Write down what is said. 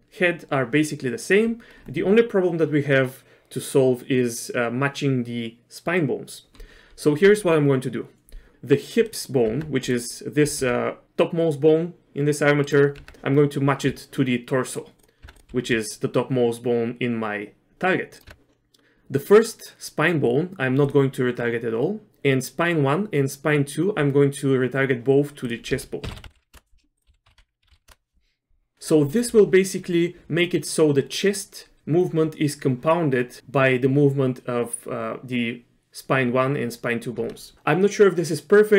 head are basically the same. The only problem that we have to solve is matching the spine bones. So here's what I'm going to do. The hips bone, which is this topmost bone in this armature, I'm going to match it to the torso, which is the topmost bone in my target. The first spine bone I'm not going to retarget at all, and spine 1 and spine 2 I'm going to retarget both to the chest bone. So this will basically make it so the chest movement is compounded by the movement of the spine 1 and spine 2 bones. I'm not sure if this is perfect.